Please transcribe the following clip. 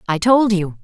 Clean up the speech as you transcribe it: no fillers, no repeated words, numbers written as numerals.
I told you.